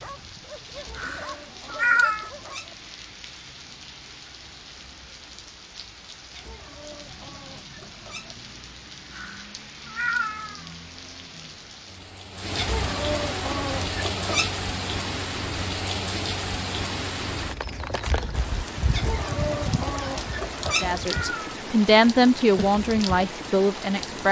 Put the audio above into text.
Condemned them to a wandering life full of inexpressible